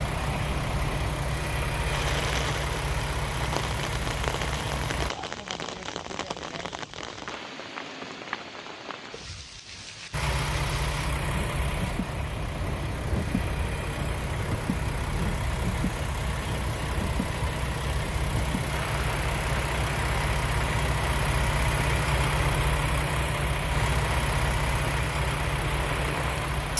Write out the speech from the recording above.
(no speech)